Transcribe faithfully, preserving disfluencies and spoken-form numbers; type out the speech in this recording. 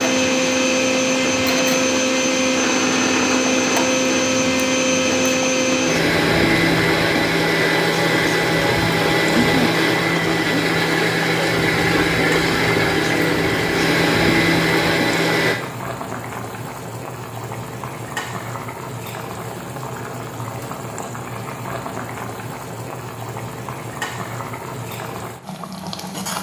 (no speech)